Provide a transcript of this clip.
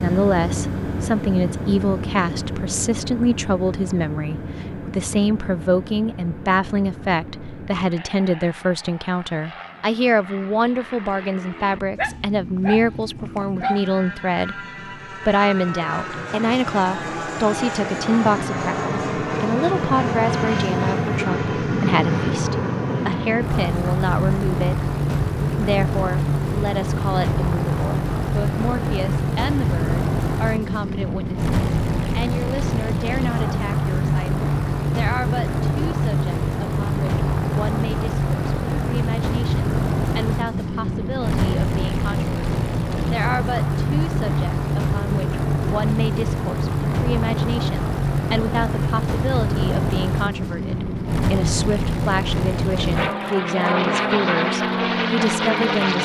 Nonetheless, something in its evil cast persistently troubled his memory, with the same provoking and baffling effect that had attended their first encounter. I hear of wonderful bargains in fabrics and of miracles performed with needle and thread, but I am in doubt. At 9 o'clock, Dulcie took a tin box of crackers and a little pot of raspberry jam out of her trunk and had a feast. A hairpin will not remove it. Therefore, let us call it immovable. Both Morpheus and the bird are incompetent witnesses, and your listener dare not attack your recital. There are but 2 subjects upon which one may discourse with free imagination, and without the possibility of being controversial. There are but 2 subjects upon which one may discourse with free imagination, and without the possibility of being controverted. In a swift flash of intuition, he examined his fingers. He discovered them